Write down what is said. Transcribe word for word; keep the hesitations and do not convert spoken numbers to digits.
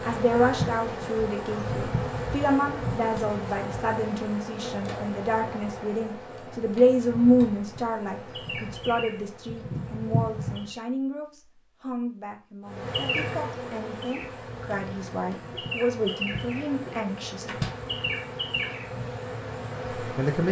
as they rushed out through the gateway. Philammon, dazzled by the sudden transition from the darkness within to the blaze of moon and starlight which flooded the street and walls and shining roofs, hung back a moment. "Have you got anything?" cried his wife, who was waiting for him anxiously. When the